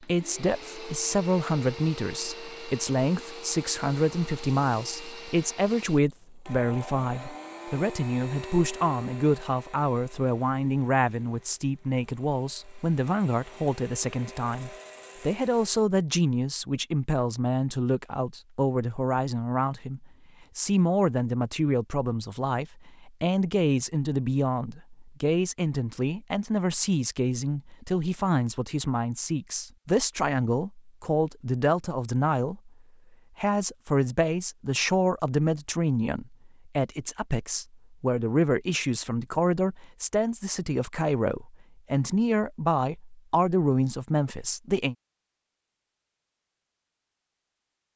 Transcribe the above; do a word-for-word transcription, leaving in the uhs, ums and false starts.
Its depth is several hundred meters, its length six hundred fifty miles, its average width barely five. The retinue had pushed on a good half hour through a winding ravine with steep naked walls, when the vanguard halted a second time. They had also that genius which impels man to look out over the horizon around him, see more than the material problems of life, and gaze into the beyond, gaze intently, and never cease gazing till he finds what his mind seeks. This triangle, called the Delta of the Nile, has for its base the shore of the Mediterranean. At its apex, where the river issues from the corridor, stands the city of Cairo, and near by are the ruins of Memphis, the